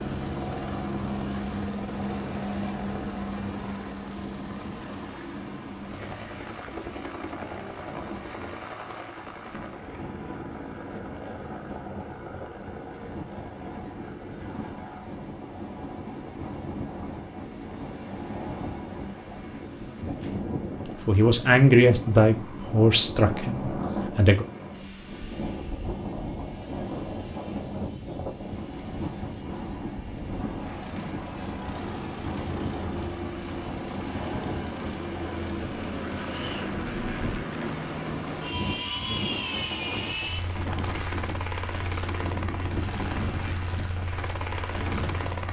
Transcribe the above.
For he was angry as thy horse struck him, and the